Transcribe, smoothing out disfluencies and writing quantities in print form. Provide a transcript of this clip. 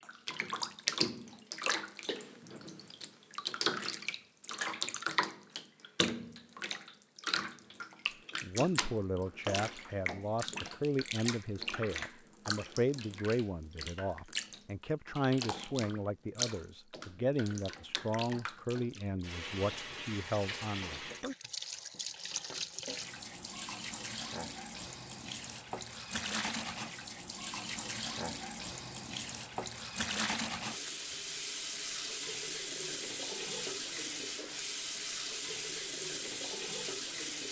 One poor little chap had lost the curly end of his tail. I'm afraid the gray one bit it off, and kept trying to swing like the others, forgetting that the strong, curly end was what he held on with.